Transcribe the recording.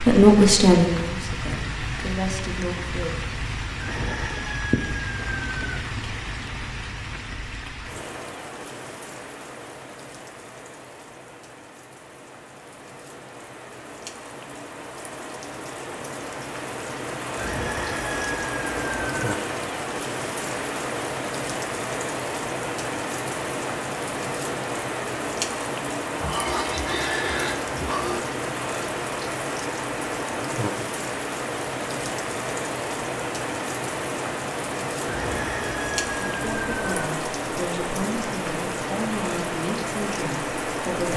Notwithstanding the rest of your crew.